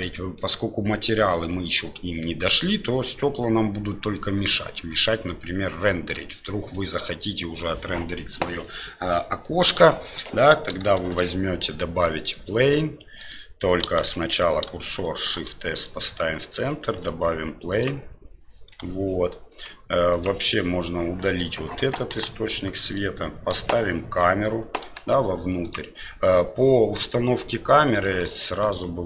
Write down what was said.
Поскольку материалы мы еще к ним не дошли, то стекла нам будут только мешать. Мешать, например, рендерить. Вдруг вы захотите уже отрендерить свое окошко, да, тогда вы возьмете, добавите plane. Только сначала курсор Shift-S поставим в центр, добавим plane. Вот. Вообще можно удалить вот этот источник света. Поставим камеру, да, вовнутрь. По установке камеры сразу бы